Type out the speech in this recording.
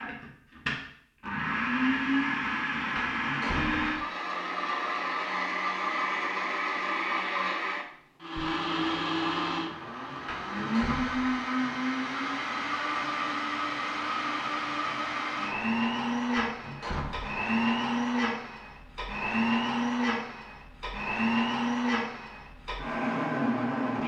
(no speech)